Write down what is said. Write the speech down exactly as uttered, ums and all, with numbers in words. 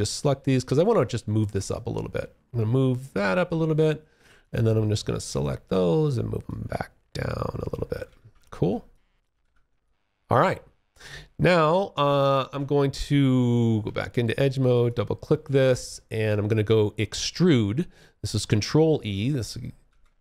just select these because I want to just move this up a little bit. I'm going to move that up a little bit, and then I'm just going to select those and move them back down a little bit. Cool. All right. Now uh, I'm going to go back into edge mode, double click this, and I'm going to go extrude. This is Control E. This